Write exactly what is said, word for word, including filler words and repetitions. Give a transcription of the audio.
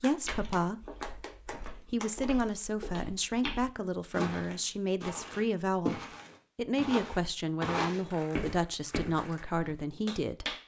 "Yes, Papa." He was sitting on a sofa and shrank back a little from her as she made this free avowal. It may be a question whether on the whole the Duchess did not work harder than he did.